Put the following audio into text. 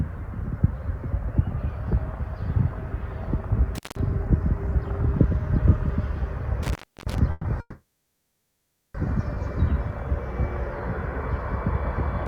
(no speech)